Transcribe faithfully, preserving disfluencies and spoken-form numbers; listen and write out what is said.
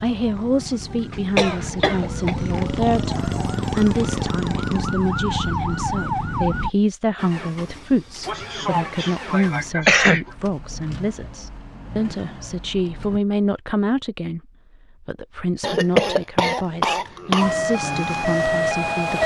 I hear horses' feet behind us, said Hyacinthia a third time, and this time it was the magician himself. They appeased their hunger with fruits, for they could not bring themselves to eat frogs and lizards. Enter, said she, for we may not come out again. But the prince would not take her advice, and insisted upon passing through the